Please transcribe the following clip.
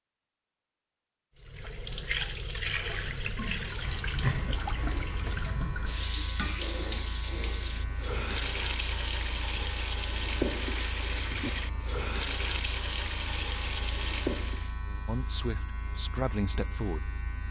One swift, scrabbling step forward.